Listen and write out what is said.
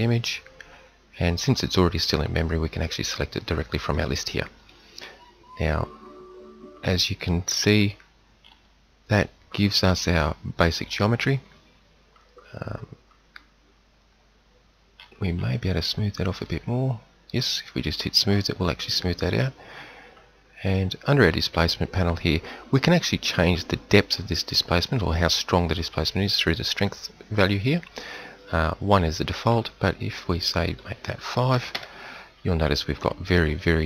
image, and since it's already still in memory, we can actually select it directly from our list here. Now, as you can see, that gives us our basic geometry. We may be able to smooth that off a bit more. Yes, if we just hit smooth, it will actually smooth that out. And under our displacement panel here, we can actually change the depth of this displacement, or how strong the displacement is, through the strength value here. 1 is the default, but if we say make that 5, you'll notice we've got very, very